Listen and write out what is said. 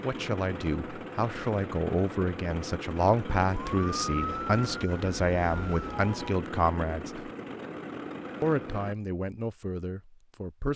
What shall I do? How shall I go over again such a long path through the sea, unskilled as I am with unskilled comrades? For a time they went no further, for